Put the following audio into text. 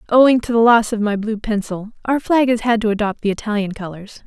Owing to the loss of my blue pencil, our flag has had to adopt the Italian colors.